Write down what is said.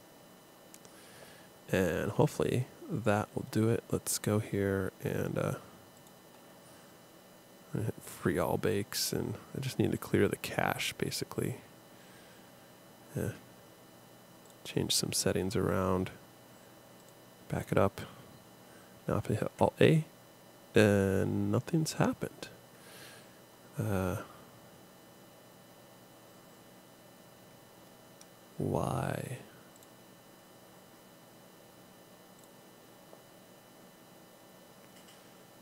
And hopefully that will do it. Let's go here and hit free all bakes, and I just need to clear the cache basically. Change some settings around. Back it up. Now if I hit Alt A, and nothing's happened. Why?